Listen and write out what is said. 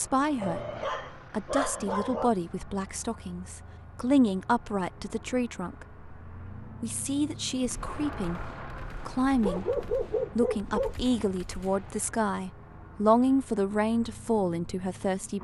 spy her, a dusty little body with black stockings, clinging upright to the tree trunk. We see that she is creeping, climbing, looking up eagerly toward the sky, longing for the rain to fall into her thirsty